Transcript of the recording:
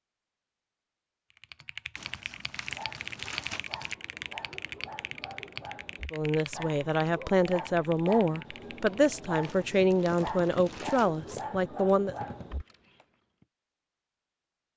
In this way that I have planted several more, but this time for training down to an oak trellis, like the one that